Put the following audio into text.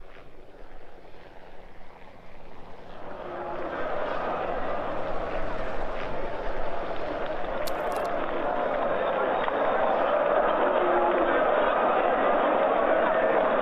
(no speech)